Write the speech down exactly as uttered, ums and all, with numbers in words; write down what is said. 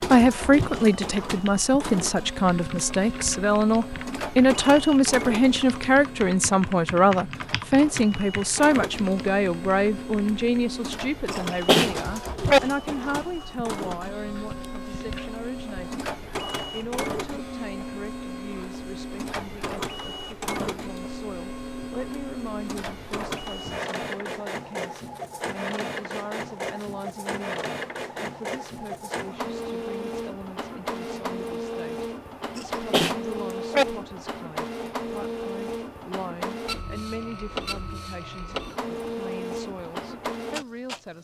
I have frequently detected myself in such kind of mistakes, said Eleanor, in a total misapprehension of character in some point or other, fancying people so much more gay or grave or ingenious or stupid than they really are, and I can hardly tell why or in what the perception originated. In order to obtain correct views respecting the effort of picking on soil, let me remind you of the first process employed by the Council when we are desirous of analysing a mineral, and for this purpose wishes to bring its elements into a soluble state. This process relies on potter's clay, white clay, lime, and many different modifications of clean soils. No real satisfaction